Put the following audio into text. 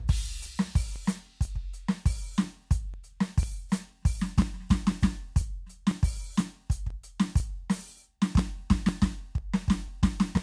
(no speech)